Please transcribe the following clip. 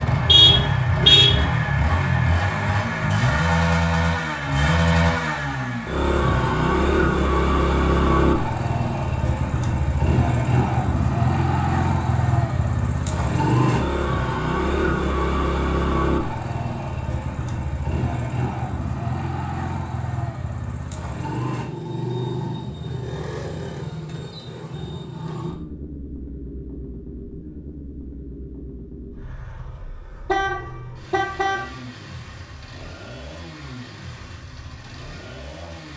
(no speech)